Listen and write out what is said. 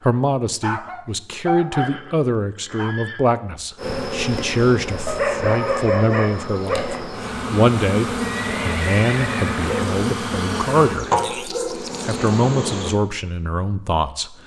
Her modesty was carried to the other extreme of blackness. She cherished a frightful memory of her life. One day, a man had beheld a garter. After a moment's absorption in her own thoughts,